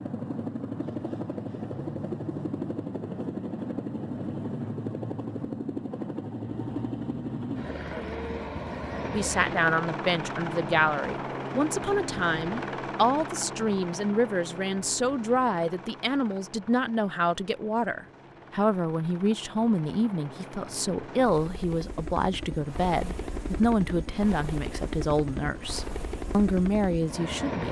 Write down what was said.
We sat down on the bench under the gallery. Once upon a time, all the streams and rivers ran so dry that the animals did not know how to get water. However, when he reached home in the evening, he felt so ill he was obliged to go to bed, with no one to attend on him except his old nurse. No longer merry as you should be.